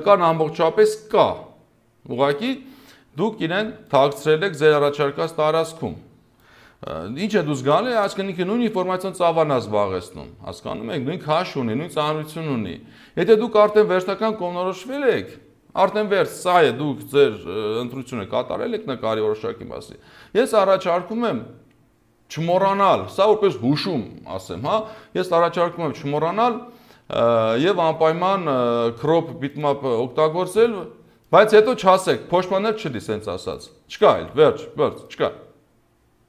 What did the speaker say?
Կան ամբողջապես կա, ուղղակի դուք իրեն թաքցրել եք ձեր առաջարկած տարածքում։ Ինչ է դու զգալի, այսինքն ինքը նույն ինֆորմացիոն ծավալն է զբաղեցնում, հասկանում եք, նույն քաշ ունի, նույն ծանրություն ունի։ Եթե դուք արդեն վերջնական կողմնորոշվել եք, արդեն վերջ սա է, դուք ձեր ընտրությունը կատարել եք նկարի որոշակի մասի։ Ես առաջարկում եմ չմոռանալ, սա որպես հուշում ասեմ, հա, ես առաջարկում եմ չմոռանալ եւ անպայման crop bitmap օգտագործել, բայց հետո չասեք, փոշմանել չլի, սենց ասած։ Չկա այլ, վերջ, չկա։